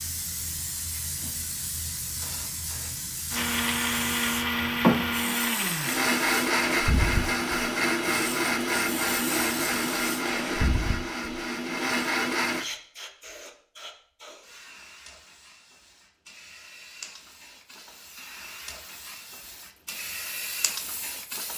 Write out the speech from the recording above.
(no speech)